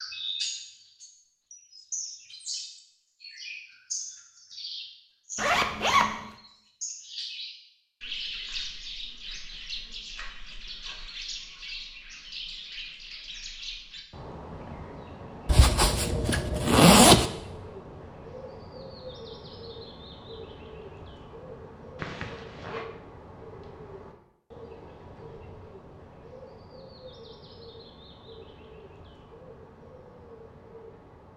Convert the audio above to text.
(no speech)